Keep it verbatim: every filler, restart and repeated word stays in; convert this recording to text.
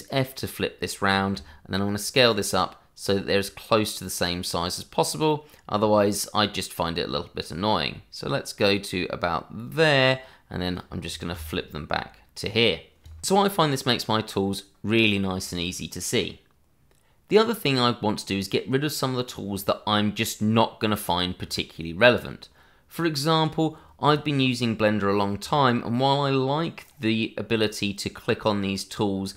F to flip this round, and then I'm going to scale this up so that they're as close to the same size as possible. Otherwise, I just find it a little bit annoying. So let's go to about there, and then I'm just going to flip them back to here. So I find this makes my tools really nice and easy to see. The other thing I want to do is get rid of some of the tools that I'm just not going to find particularly relevant. For example, I've been using Blender a long time, and while I like the ability to click on these tools